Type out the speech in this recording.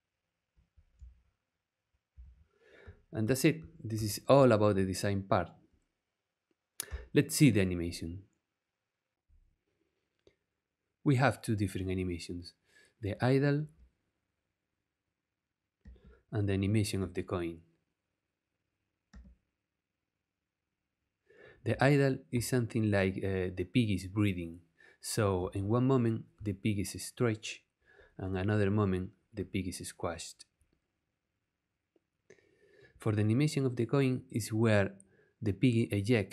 And that's it. This is all about the design part. Let's see the animation. We have two different animations, the idle and the animation of the coin. The idle is something like the pig is breathing. So in one moment the pig is stretched and another moment the pig is squashed. For the animation of the coin is where the pig ejects